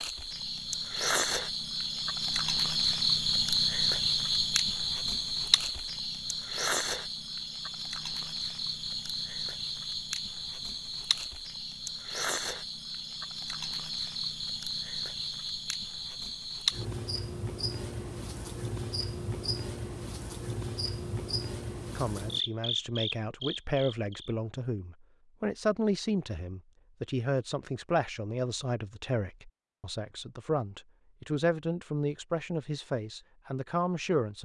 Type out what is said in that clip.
Comrades, he managed to make out which pair of legs belonged to whom, when it suddenly seemed to him that he heard something splash on the other side of the Terek. Cossacks at the front. It was evident from the expression of his face and the calm assurance